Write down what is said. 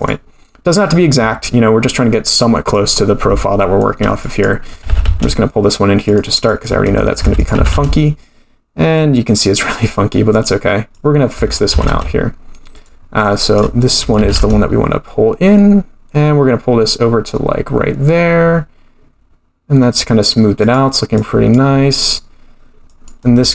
point. It doesn't have to be exact, you know, we're just trying to get somewhat close to the profile that we're working off of here. I'm just going to pull this one in here to start because I already know that's going to be kind of funky. And you can see it's really funky, but that's okay. We're going to fix this one out here. So this one is the one that we want to pull in, and we're going to pull this over to like right there. And that's kind of smoothed it out. It's looking pretty nice. And this